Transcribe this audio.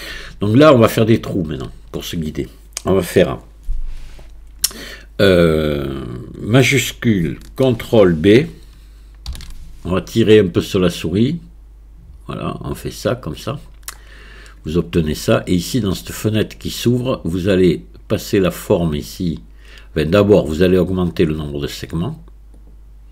Donc là, on va faire des trous maintenant, pour se guider. On va faire majuscule, CTRL B. On va tirer un peu sur la souris. Voilà, on fait ça, comme ça. Vous obtenez ça. Et ici, dans cette fenêtre qui s'ouvre, vous allez passer la forme ici. D'abord, vous allez augmenter le nombre de segments.